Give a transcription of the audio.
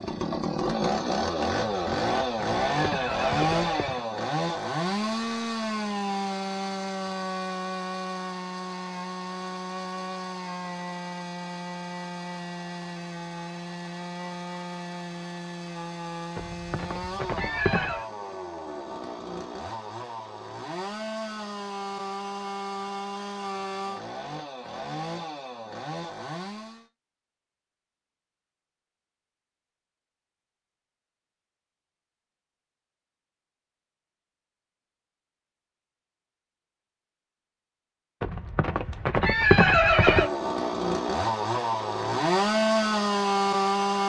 (no speech)